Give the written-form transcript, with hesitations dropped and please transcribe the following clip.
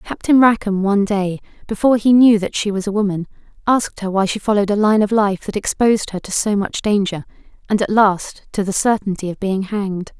Captain Rackham one day, before he knew that she was a woman, asked her why she followed a line of life that exposed her to so much danger, and at last to the certainty of being hanged.